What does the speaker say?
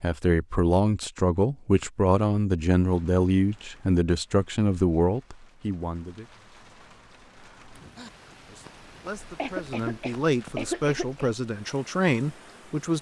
After a prolonged struggle, which brought on the general deluge and the destruction of the world, he won the victory. Lest the president be late for the special presidential train, which was